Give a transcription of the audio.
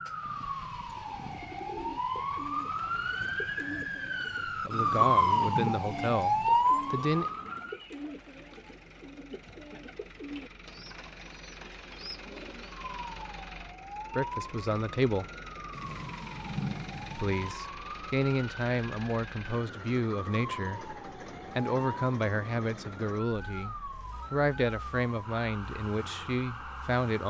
of the gong within the hotel. The din breakfast was on the table. Please, gaining in time a more composed view of nature, and overcome by her habits of garrulity, arrived at a frame of mind in which she found it